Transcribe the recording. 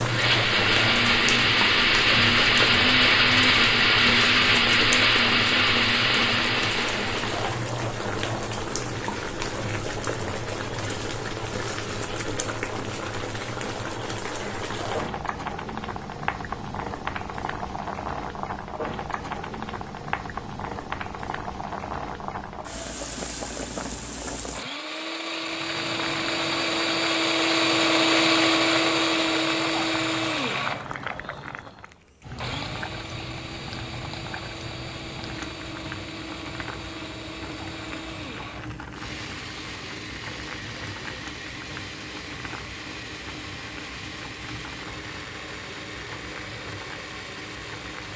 (no speech)